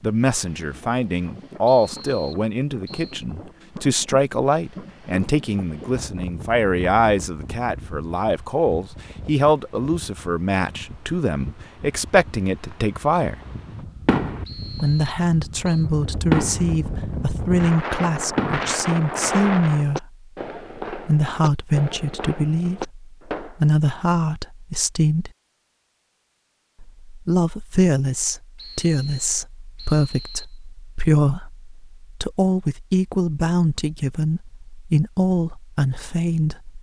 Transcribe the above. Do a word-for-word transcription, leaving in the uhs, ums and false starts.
The messenger, finding all still, went into the kitchen to strike a light, and taking the glistening, fiery eyes of the cat for live coals, he held a lucifer match to them, expecting it to take fire. When the hand trembled to receive a thrilling clasp which seemed so near, when the heart ventured to believe another heart esteemed. Love fearless, tearless, perfect, pure, to all with equal bounty given, in all unfeigned,